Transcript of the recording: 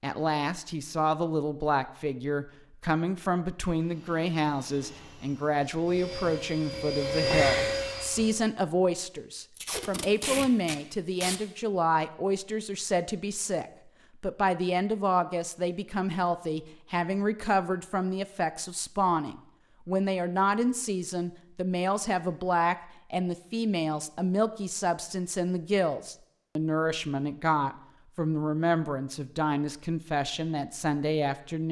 At last he saw the little black figure coming from between the gray houses and gradually approaching the foot of the hill. Season of oysters. From April and May to the end of July, oysters are said to be sick, but by the end of August they become healthy, having recovered from the effects of spawning. When they are not in season, the males have a black and the females a milky substance in the gills. The nourishment it got from the remembrance of Dinah's confession that Sunday afternoon.